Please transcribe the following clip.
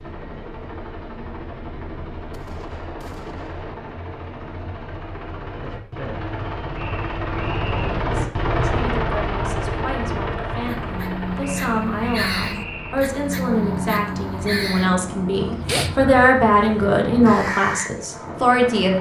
Or as insolent and exacting as anyone else can be, for there are bad and good in all classes. Authority